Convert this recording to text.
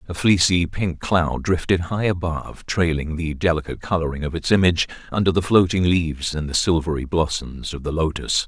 A fleecy pink cloud drifted high above, trailing the delicate coloring of its image under the floating leaves and the silvery blossoms of the lotus.